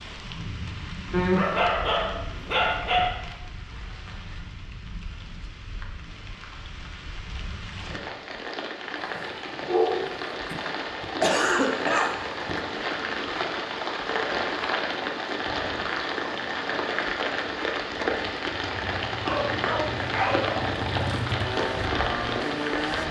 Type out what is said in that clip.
(no speech)